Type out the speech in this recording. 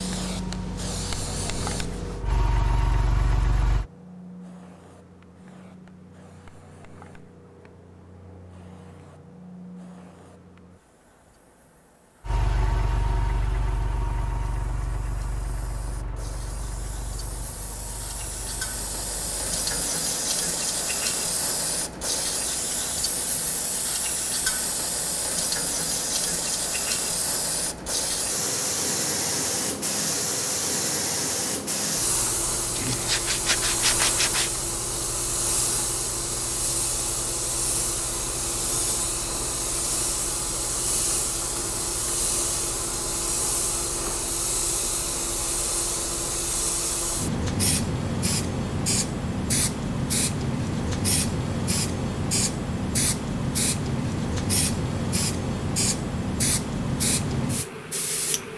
(no speech)